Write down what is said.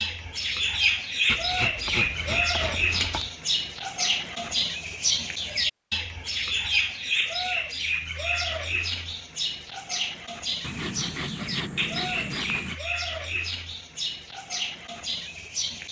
(no speech)